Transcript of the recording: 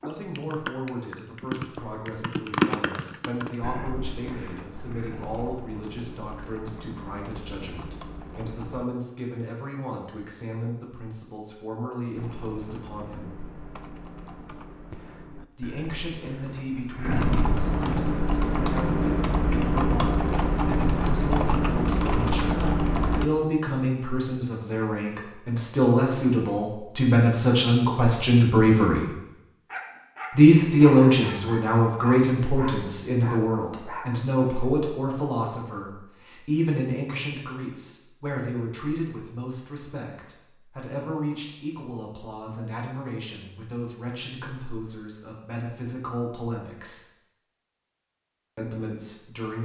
Nothing more forwarded the first progress of the reformers than the offer which they made of submitting all religious doctrines to private judgment, and the summons given every one to examine the principles formerly imposed upon him. The ancient enmity between these princes, government, and reformers, and impersonal insults of each other, ill-becoming persons of their rank, and still less suitable to men of such unquestioned bravery. These theologians were now of great importance in the world, and no poet or philosopher, even in ancient Greece, where they were treated with most respect, had ever reached equal applause and admiration with those wretched composers of metaphysical polemics. Sentiments during